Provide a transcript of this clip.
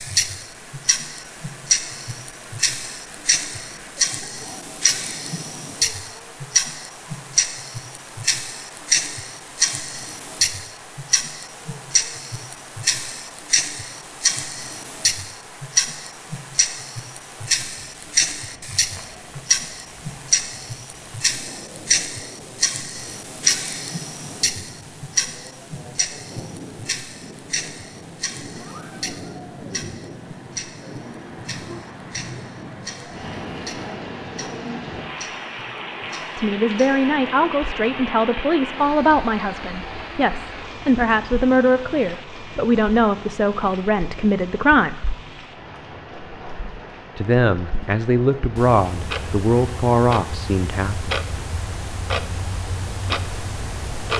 It is very nice. I'll go straight and tell the police all about my husband. Yes, and perhaps with the murder of Clear. But we don't know if the so-called Rent committed the crime. To them, as they looked abroad, the world far off seemed happy.